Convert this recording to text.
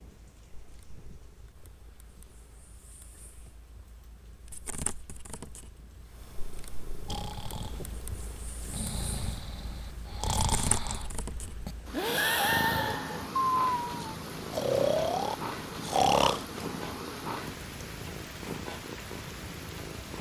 (no speech)